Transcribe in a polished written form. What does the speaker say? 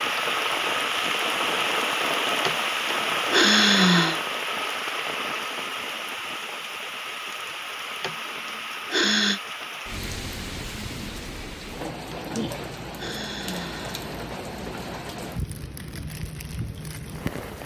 (no speech)